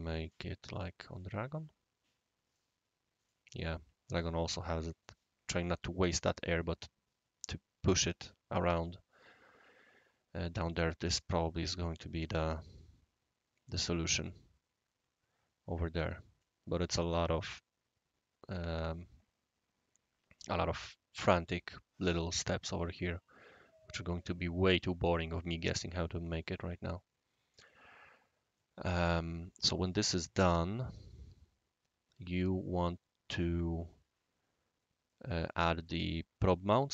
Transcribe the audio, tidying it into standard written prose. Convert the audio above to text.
make it like on Dragon. Yeah, Dragon also has it. Trying not to waste that air, but to push it around down there. This probably is going to be the solution over there, but it's a lot of frantic little steps over here, which are going to be way too boring of me guessing how to make it right now. So when this is done, you want to add the probe mounts.